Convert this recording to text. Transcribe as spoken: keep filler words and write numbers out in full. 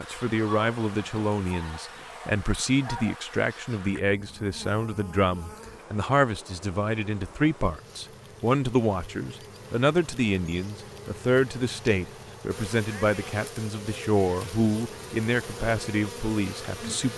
for the arrival of the Chelonians, and proceed to the extraction of the eggs to the sound of the drum, and the harvest is divided into three parts, one to the watchers, another to the Indians, a third to the state, represented by the captains of the shore, who, in their capacity of police, have to supervise